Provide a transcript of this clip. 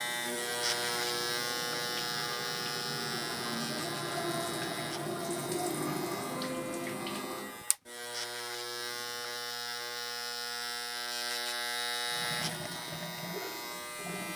(no speech)